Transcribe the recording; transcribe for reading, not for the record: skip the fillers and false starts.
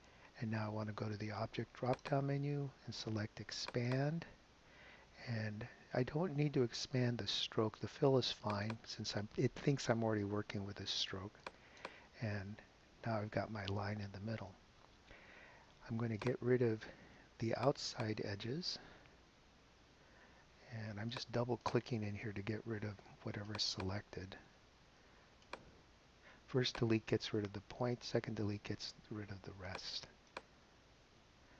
And now I want to go to the Object drop-down menu and select Expand. And I don't need to expand the stroke. The fill is fine since it thinks I'm already working with this stroke. And now I've got my line in the middle. I'm going to get rid of the outside edges. And I'm just double clicking in here to get rid of whatever's selected. First delete gets rid of the point, second delete gets rid of the rest.